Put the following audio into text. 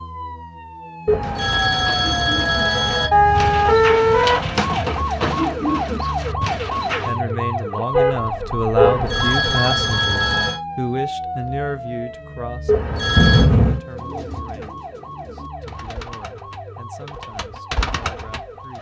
and remained long enough to allow the few passengers who wished a nearer view to cross the terminal range to Glenora and sometimes to telegraph